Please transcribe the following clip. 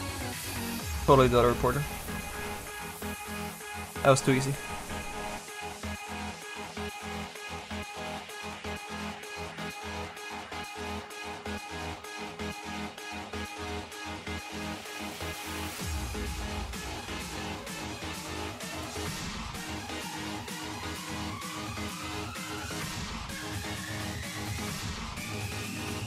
Totally the other reporter. That was too easy.